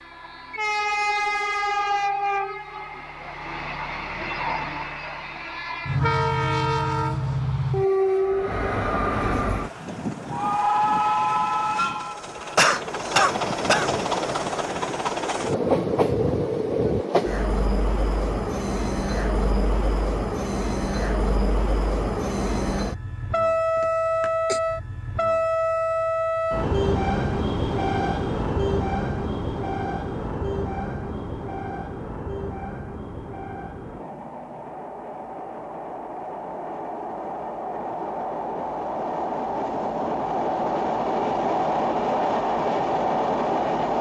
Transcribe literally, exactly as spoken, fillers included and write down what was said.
(no speech)